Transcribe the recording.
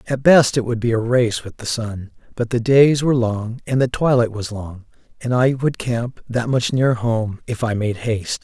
At best it would be a race with the sun, but the days were long and the twilight was long, and I would camp that much nearer home if I made haste.